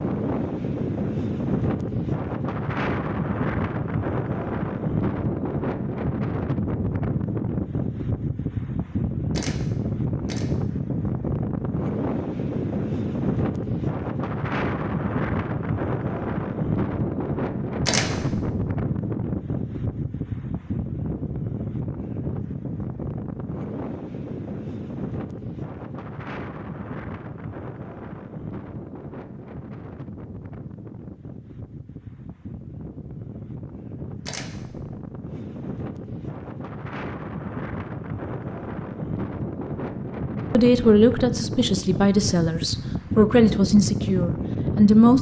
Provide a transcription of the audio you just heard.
The date were looked at suspiciously by the sellers, for credit was insecure, and the most